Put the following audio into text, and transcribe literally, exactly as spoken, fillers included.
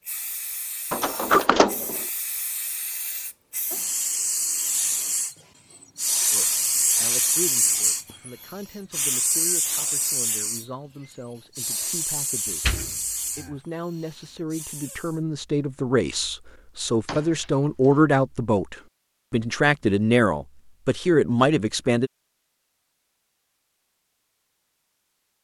Alex breathing squirt, and the contents of the mysterious copper cylinder resolved themselves into two packages. It was now necessary to determine the state of the race, so Featherstone ordered out the boat. It had been contracted and narrow, but here it might have expanded